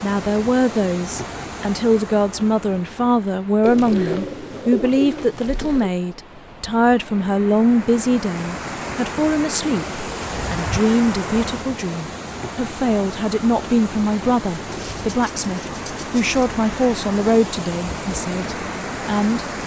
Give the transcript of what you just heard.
Now there were those, and Hildegard's mother and father were among them, who believed that the little maid, tired from her long busy day, had fallen asleep and dreamed a beautiful dream. "Have failed had it not been for my brother, the blacksmith, who shod my horse on the road to-day," he said, "and,